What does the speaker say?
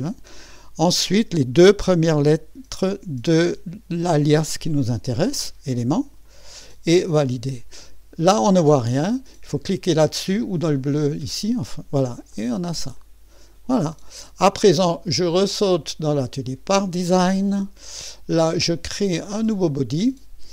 Ensuite, les 2 premières lettres de l'alias qui nous intéresse, élément, et valider. Là, on ne voit rien. Il faut cliquer là-dessus ou dans le bleu ici. Enfin, voilà, et on a ça. Voilà. À présent, je ressaute dans l'atelier par design. Là, je crée un nouveau body.